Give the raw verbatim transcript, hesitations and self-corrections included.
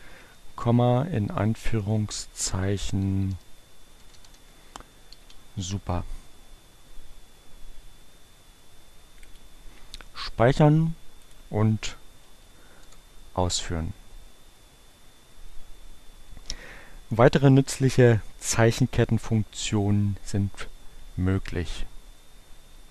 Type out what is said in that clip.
Komma in Anführungszeichen. Super. Speichern und ausführen. Weitere nützliche Zeichenkettenfunktionen sind möglich.